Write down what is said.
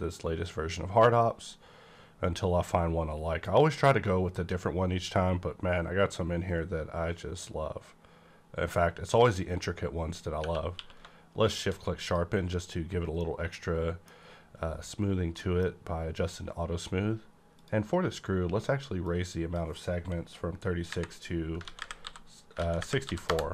this latest version of Hard Hops until I find one I like. I always try to go with a different one each time, but man, I got some in here that I just love. In fact, it's always the intricate ones that I love. Let's shift-click sharpen just to give it a little extra smoothing to it by adjusting to auto smooth. And for the screw, let's actually raise the amount of segments from 36 to 64.